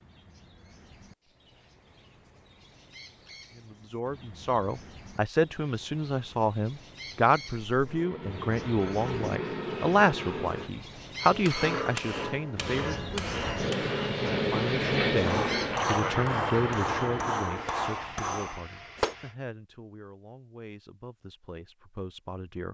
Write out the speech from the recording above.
I am absorbed in sorrow. I said to him as soon as I saw him, "God preserve you and grant you a long life." "Alas!" replied he, "how do you think I should obtain the favor of Christians?" He finally turned down. We determined to go to the shore at the lake in search of the war party. "Keep ahead until we are a long ways above this place," proposed Spotted Deer.